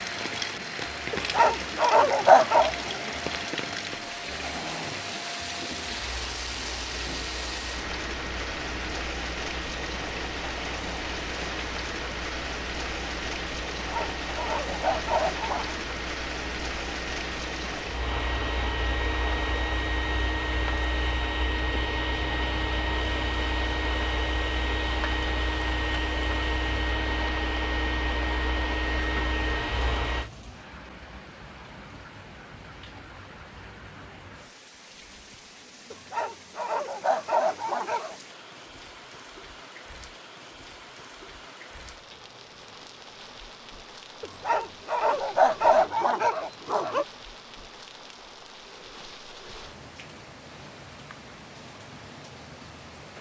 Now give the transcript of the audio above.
(no speech)